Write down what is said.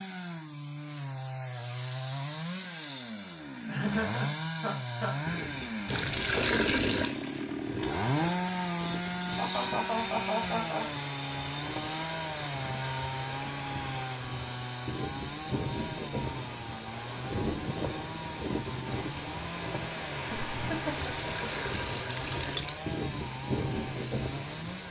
(no speech)